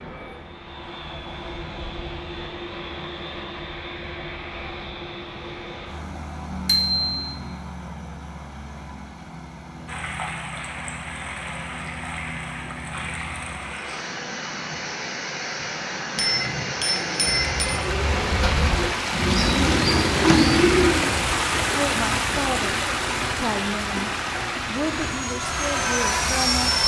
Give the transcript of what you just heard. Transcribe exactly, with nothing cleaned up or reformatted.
Good eat the still good.